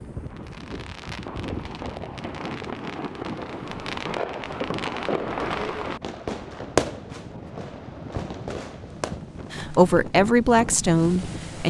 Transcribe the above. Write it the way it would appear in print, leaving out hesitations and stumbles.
Over every black stone